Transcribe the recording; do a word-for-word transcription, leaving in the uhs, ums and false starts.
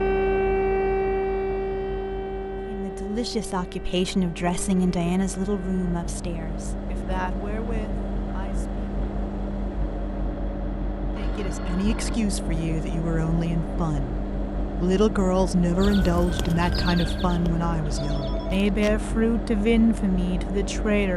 In the delicious occupation of dressing in Diana's little room upstairs. If that wherewith I speak. Take it as any excuse for you that you were only in fun. Little girls never indulged in that kind of fun when I was young. May bear fruit of infamy to the traitor